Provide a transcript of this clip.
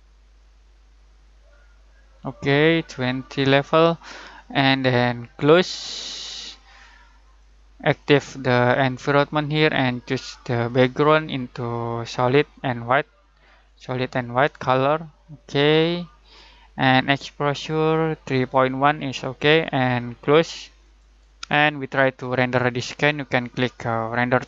Okay, 20 level, and then close. Active the environment here and choose the background into solid and white color. Okay, and exposure 3.1 is okay, and close. And we try to render the scan. You can click render